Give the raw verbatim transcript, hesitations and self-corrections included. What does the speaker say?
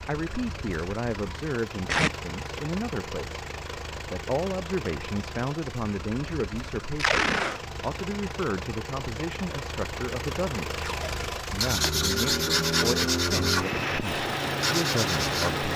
I repeat here what I have observed in substance in another place, that all observations founded upon the danger of usurpation ought to be referred to the composition and structure of the government, not to the nature or extent of the people. Your government